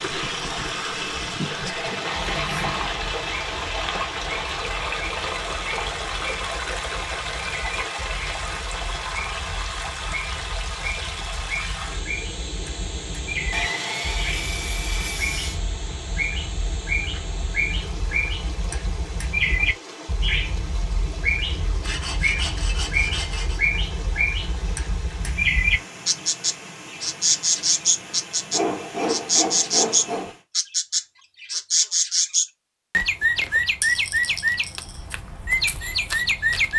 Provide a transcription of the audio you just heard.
(no speech)